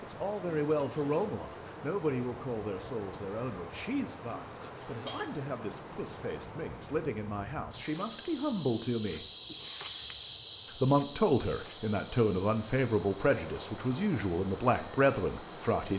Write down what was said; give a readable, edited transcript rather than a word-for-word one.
It's all very well for Romola. Nobody will call their souls their own when she's gone. But if I'm to have this puss-faced minx living in my house, she must be humble to me. The monk told her, in that tone of unfavorable prejudice which was usual in the Black Brethren, Frati